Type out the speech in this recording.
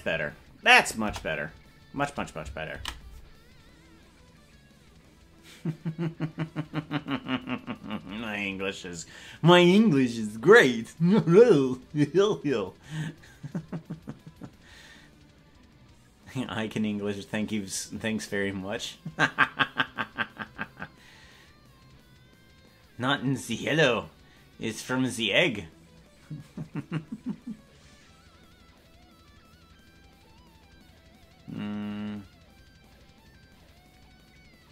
better. That's much better. Much, much, much better. My English is great. I can English. Thanks very much. Not in the yellow. It's from the egg.